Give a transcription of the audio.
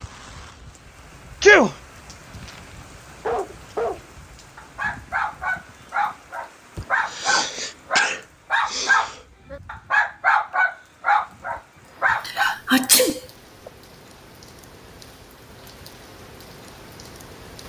2. Achoo!